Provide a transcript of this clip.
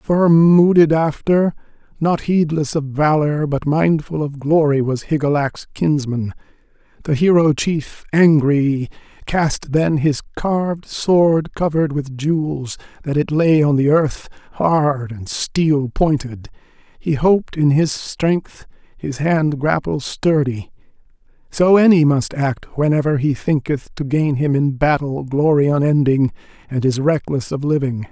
For mooded after, not heedless of valor, but mindful of glory, was Higelac's kinsman. The hero chief, angry, cast then his carved sword covered with jewels, that it lay on the earth, hard and steel-pointed. He hoped in his strength, his hand grapple sturdy. So any must act whenever he thinketh to gain him in battle glory unending, and is reckless of living.